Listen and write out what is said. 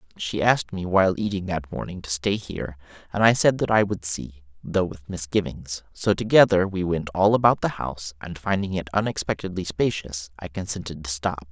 She asked me while eating that morning to stay here, and I said that I would see, though with misgivings. So together we went all about the house, and finding it unexpectedly spacious, I consented to stop.